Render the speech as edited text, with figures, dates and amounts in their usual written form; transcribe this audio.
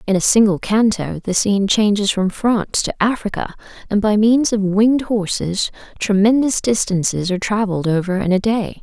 In a single canto, the scene changes from France to Africa, and by means of winged horses, tremendous distances are traveled over in a day.